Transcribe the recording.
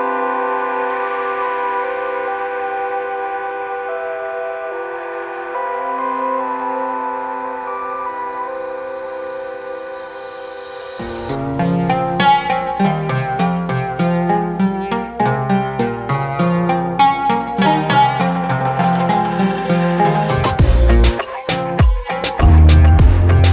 (no speech)